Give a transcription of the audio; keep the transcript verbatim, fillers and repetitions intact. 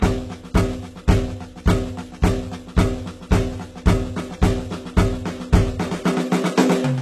(no speech)